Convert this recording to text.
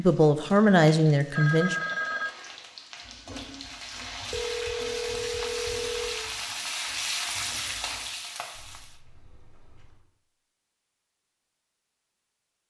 capable of harmonizing their convention.